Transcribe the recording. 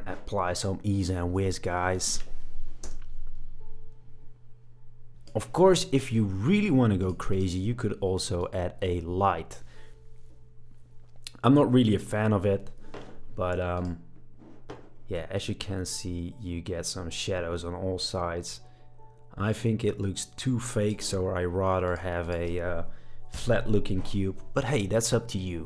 apply some ease and whiz, guys. Of course, if you really want to go crazy, you could also add a light. I'm not really a fan of it, but yeah, as you can see, you get some shadows on all sides. I think it looks too fake, so I rather have a flat looking cube, but hey, that's up to you.